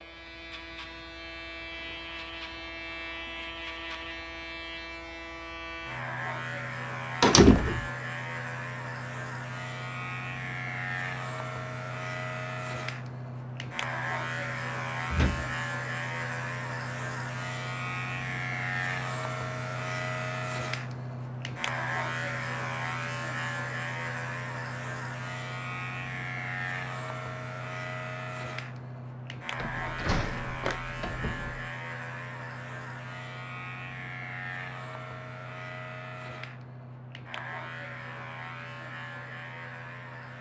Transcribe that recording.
(no speech)